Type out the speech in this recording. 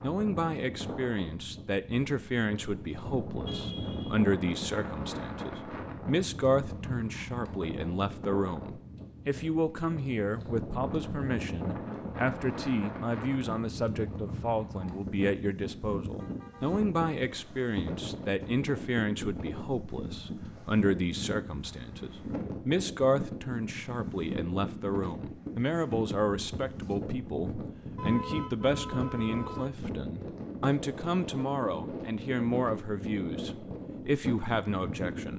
Knowing by experience that interference would be hopeless under these circumstances, Miss Garth turned sharply and left the room. "If you will come here, with Papa's permission, after tea, my views on the subject of Falkland will be at your disposal." Knowing by experience that interference would be hopeless under these circumstances, Miss Garth turned sharply and left the room. "The Marrables are respectable people, and keep the best company in Clifton. I'm to come tomorrow and hear more of her views, if you have no objection."